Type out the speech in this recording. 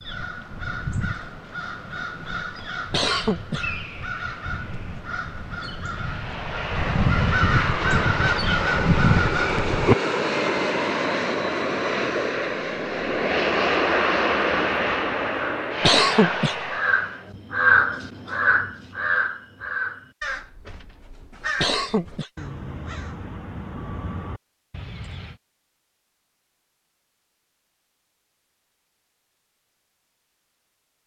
(no speech)